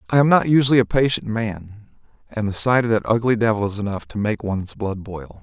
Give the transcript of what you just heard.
I am not usually a patient man, and the sight of that ugly devil is enough to make one's blood boil.